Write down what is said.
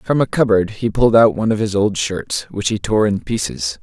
From a cupboard he pulled out one of his old shirts, which he tore in pieces.